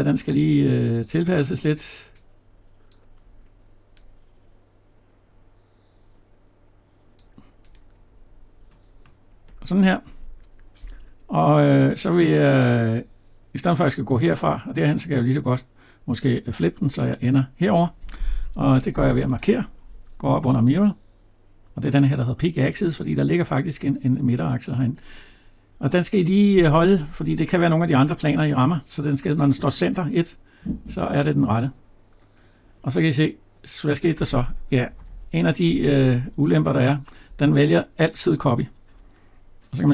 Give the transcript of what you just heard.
Den skal lige tilpasses lidt. Sådan her. Og så vil jeg, i stedet for at jeg skal gå herfra og derhen, så kan jeg lige så godt måske flippe den, så jeg ender herover. Og det gør jeg ved at markere. Går op under mirror. Og det er den her, der hedder peak axis, fordi der ligger faktisk en midterakse herinde. Og den skal I lige holde, fordi det kan være nogle af de andre planer, I rammer. Så den skal, når den står center 1, så er det den rette. Og så kan I se, hvad skete der så? Ja, en af de ulemper, der er, den vælger altid copy.